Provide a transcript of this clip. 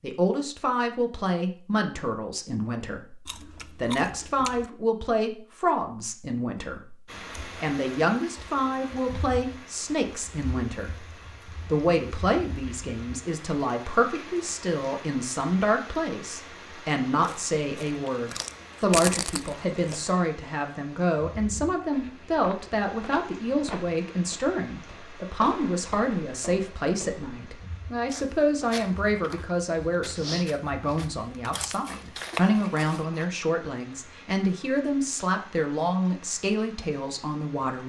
The oldest 5 will play mud turtles in winter. The next 5 will play frogs in winter. And the youngest 5 will play snakes in winter. The way to play these games is to lie perfectly still in some dark place and not say a word. The larger people had been sorry to have them go, and some of them felt that without the eels awake and stirring, the pond was hardly a safe place at night. I suppose I am braver because I wear so many of my bones on the outside, running around on their short legs, and to hear them slap their long, scaly tails on the water